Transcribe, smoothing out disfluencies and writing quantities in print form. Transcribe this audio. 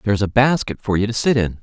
There's a basket for you to sit in.